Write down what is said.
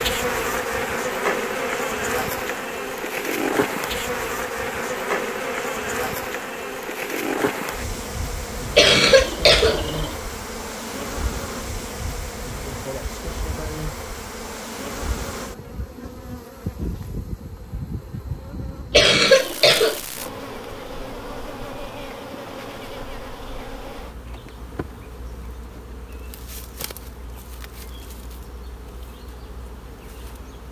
(no speech)